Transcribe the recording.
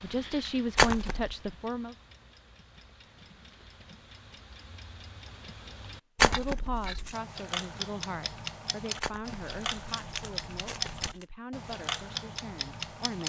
Just as she was going to touch the foremost, his little paws crossed over his little heart, where they found her earthen pot full of milk and a pound of butter freshly churned, ornamented